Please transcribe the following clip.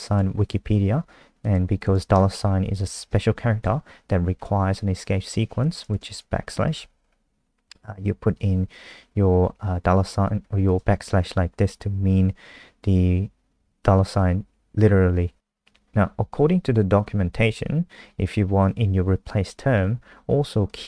$Wikipedia, and because $, is a special character that requires an escape sequence, which is \, you put in your $, or your / like this to mean the $, literally. Now, according to the documentation, if you want in your replace term, also